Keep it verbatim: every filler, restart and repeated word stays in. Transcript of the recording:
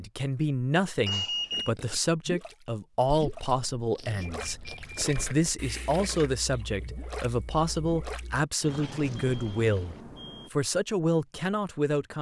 can be nothing but the subject of all possible ends, since this is also the subject of a possible absolutely good will. For such a will cannot without